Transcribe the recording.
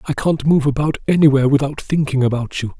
I can't move about anywhere without thinking about you.